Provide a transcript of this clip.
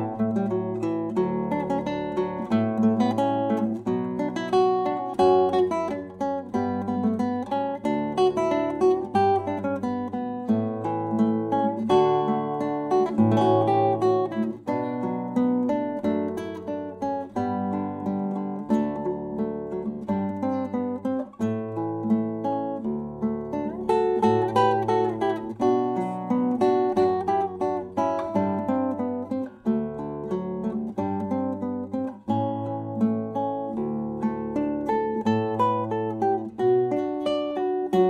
(no speech)